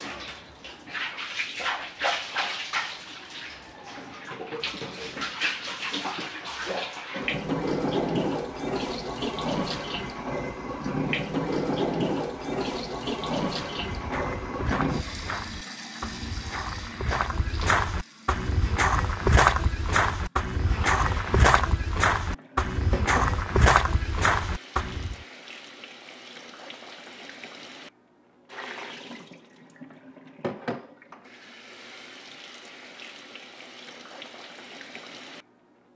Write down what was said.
(no speech)